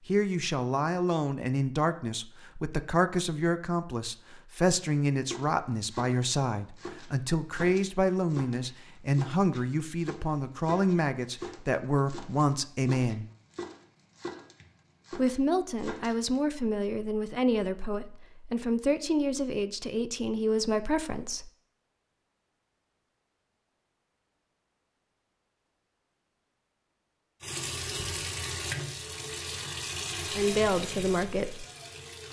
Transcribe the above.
Here you shall lie alone and in darkness, with the carcass of your accomplice festering in its rottenness by your side, until crazed by loneliness and hunger you feed upon the crawling maggots that were once a man. With Milton, I was more familiar than with any other poet, and from 13 years of age to 18 he was my preference. And bailed for the market.